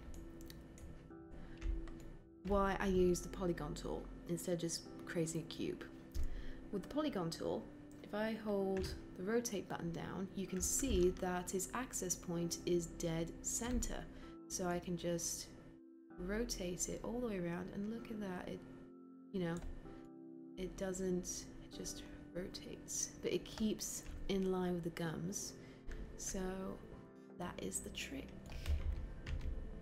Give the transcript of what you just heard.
why I use the polygon tool instead of just creating a cube. With the polygon tool, if I hold the rotate button down, you can see that its access point is dead center. So I can just rotate it all the way around, and look at that, it, you know, it doesn't, it just rotates, but it keeps in line with the gums. So that is the trick.